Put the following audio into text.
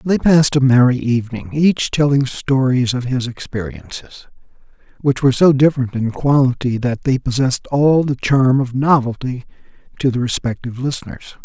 They passed a merry evening, each telling stories of his experiences, which were so different in quality that they possessed all the charm of novelty to the respective listeners.